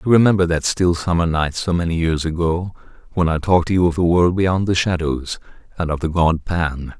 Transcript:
Remember that still summer night so many years ago, when I talked to you of the world beyond the shadows, and of the god Pan,